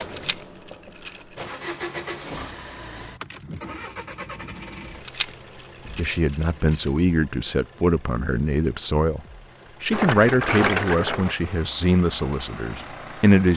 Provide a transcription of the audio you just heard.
If she had not been so eager to set foot upon her native soil. She can write or cable to us when she has seen the solicitors, and it is